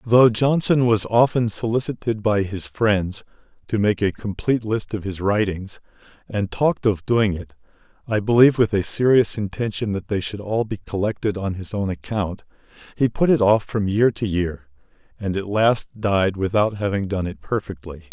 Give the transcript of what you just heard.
Though Johnson was often solicited by his friends to make a complete list of his writings, and talked of doing it, I believe with a serious intention that they should all be collected on his own account, he put it off from year to year, and at last died without having done it perfectly.